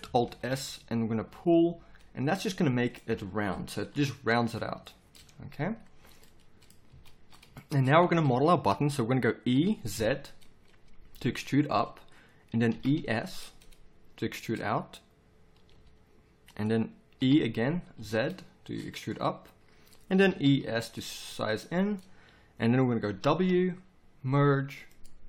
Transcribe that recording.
Alt-S, and we're going to pull, and that's just going to make it round. So it just rounds it out. Okay. And now we're going to model our button. So we're going to go EZ to extrude up, and then ES to extrude out, and then E again, Z to extrude up, and then ES to size in, and then we're going to go W, merge,